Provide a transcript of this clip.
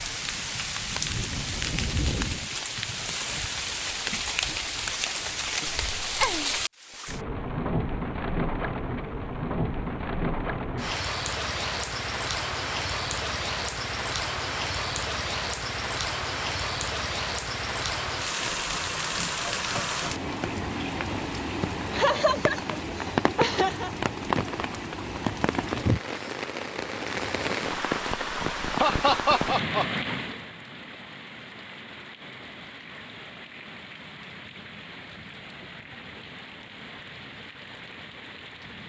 (no speech)